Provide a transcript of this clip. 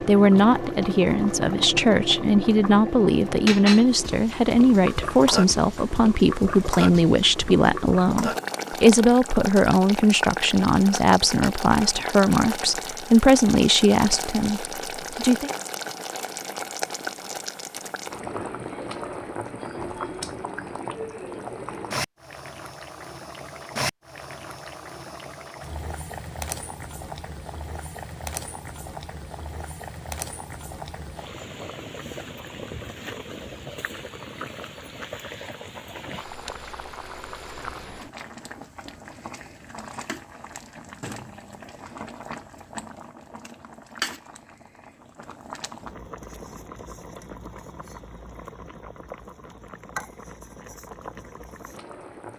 They were not adherents of his church, and he did not believe that even a minister had any right to force himself upon people who plainly wished to be let alone. Isabel put her own construction on his absent replies to her remarks, and presently she asked him, "Do you think?"